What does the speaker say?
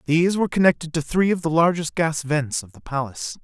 These were connected to 3 of the largest gas vents of the palace.